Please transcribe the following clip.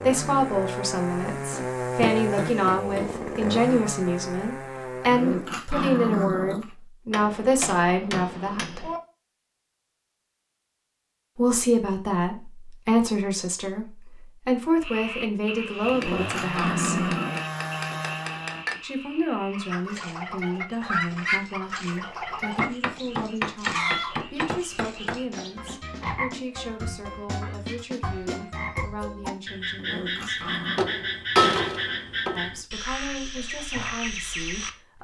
They squabbled for some minutes, Fanny looking on with ingenuous amusement, and putting in a word, now for this side, now for that. "We'll see about that," answered her sister, and forthwith invaded the lower parts of the house. She flung her arms round his neck and looked up at him, half laughing, like a beautiful, loving child. Beatrice spoke with vehemence. Her cheeks showed a circle of richer hue around the unchanging rose. Perhaps Ricardo was just in time to see